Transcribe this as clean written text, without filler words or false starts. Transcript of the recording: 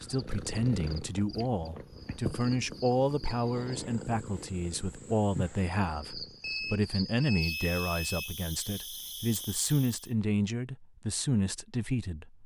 still pretending to do all, to furnish all the powers and faculties with all that they have. But if an enemy dare rise up against it, it is the soonest endangered, the soonest defeated.